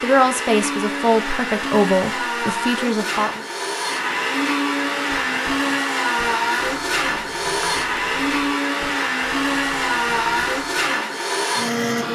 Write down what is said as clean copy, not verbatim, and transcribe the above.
The girl's face was a full, perfect oval, with features of faultless.